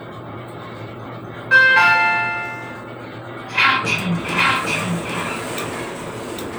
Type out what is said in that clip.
(no speech)